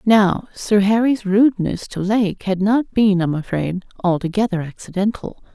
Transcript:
Now, Sir Harry's rudeness to Lake had not been, I'm afraid, altogether accidental.